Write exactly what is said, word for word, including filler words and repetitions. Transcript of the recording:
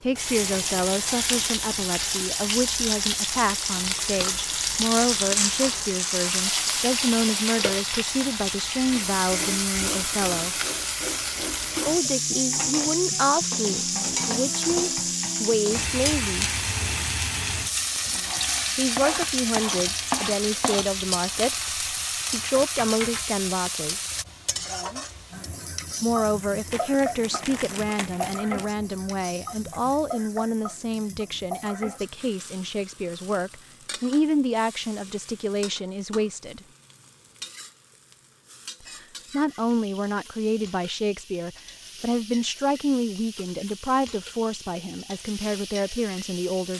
Shakespeare's Othello suffers from epilepsy, of which he has an attack on the stage. Moreover, in Shakespeare's version, Desdemona's murder is preceded by the strange vow of the kneeling Othello. Oh, Dickie, you wouldn't ask me. Which means ways maybe. He's worth a few hundred, a Delhi shade of the market. He groped among his canvases. Moreover, if the characters speak at random and in a random way, and all in one and the same diction, as is the case in Shakespeare's work, then even the action of gesticulation is wasted. Not only were not created by Shakespeare, but have been strikingly weakened and deprived of force by him as compared with their appearance in the older